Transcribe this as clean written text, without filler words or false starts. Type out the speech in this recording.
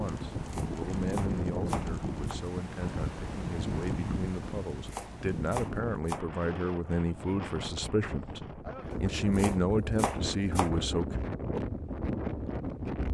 Once, the little man in the altar who was so intent on picking his way between the puddles did not apparently provide her with any food for suspicions, and she made no attempt to see who was so